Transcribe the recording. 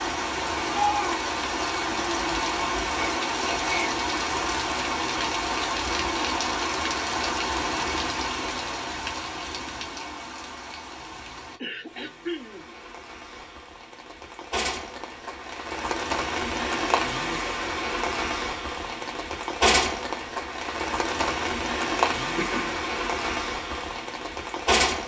(no speech)